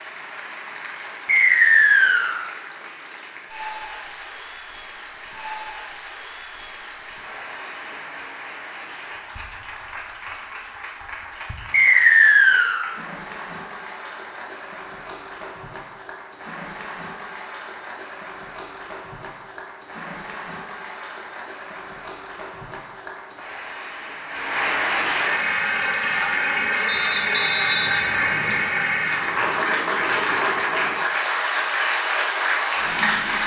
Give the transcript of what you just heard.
(no speech)